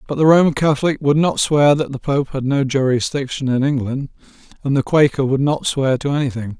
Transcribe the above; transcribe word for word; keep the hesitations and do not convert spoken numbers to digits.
But the Roman Catholic would not swear that the Pope had no jurisdiction in England, and the Quaker would not swear to anything.